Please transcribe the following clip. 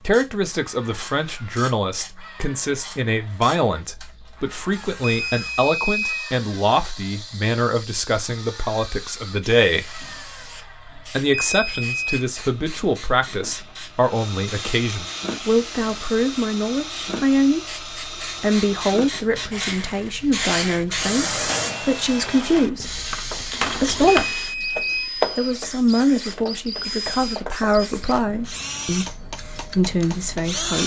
Characteristics of the French journalist consist in a violent, but frequently an eloquent and lofty manner of discussing the politics of the day; and the exceptions to this habitual practice are only occasional. Wilt thou prove my knowledge, Ione, and behold the representation of thine own face? But she was confused, astonished. There was some moments before she could recover the power of reply. He turned his face home.